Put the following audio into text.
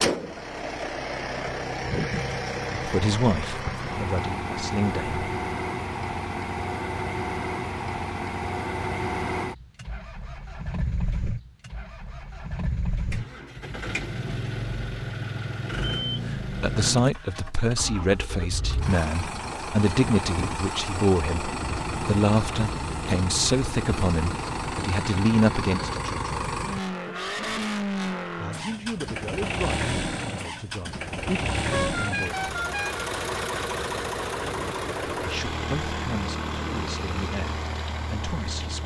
But his wife, a ruddy, bustling dame, at the sight of the pursy, red-faced man, and the dignity with which he bore him, the laughter came so thick upon him that he had to lean up against a tree. He shook both hands furiously in the air, and twice he